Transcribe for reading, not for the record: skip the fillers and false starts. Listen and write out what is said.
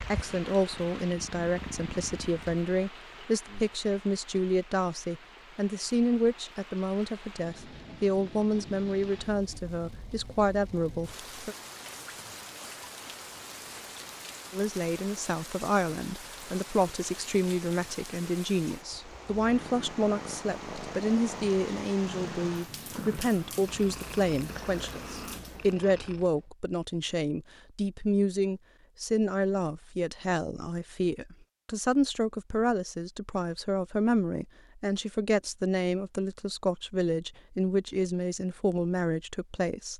Excellent also in its direct simplicity of rendering is the picture of Miss Juliet Darcy, and the scene in which, at the moment of her death, the old woman's memory returns to her is quite admirable. It is laid in the south of Ireland, and the plot is extremely dramatic and ingenious. The wine-flushed monarch slept, but in his ear an angel breathed, "Repent or choose the flame, quenchless." In dread he woke, but not in shame, deep musing, "Sin I love, yet hell I fear." A sudden stroke of paralysis deprives her of her memory, and she forgets the name of the little Scotch village in which Ismay's informal marriage took place.